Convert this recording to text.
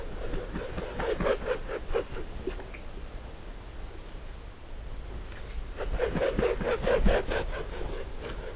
(no speech)